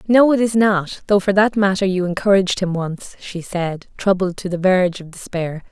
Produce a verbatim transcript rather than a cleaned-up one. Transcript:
"No, it is not, though for that matter you encouraged him once," she said, troubled to the verge of despair.